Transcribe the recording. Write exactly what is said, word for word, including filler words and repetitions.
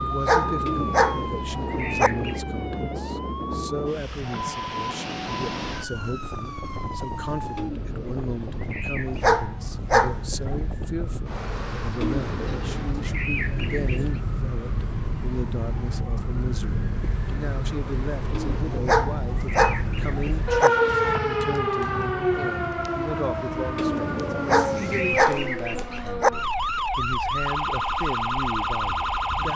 was difficult introduction to someone's complex, so apprehensive was she, and yet so hopeful, so confident at one moment of her coming happiness, and yet so fearful of another that she should be again enveloped in the darkness of her misery. And now she had been left as a widowed wife with coming troubles of eternity on her head. He went off with long strides, and speedily came back panting, in his hand a thin new volume.